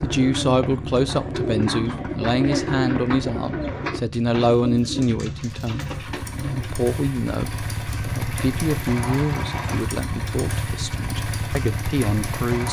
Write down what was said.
The Jew sidled close up to Ben-Zoof, laying his hand on his arm, said in a low and insinuating tone, "Paul, you know, I'll give you a few rules if you would let me talk to this stranger." "Beg of peon, Cruz,"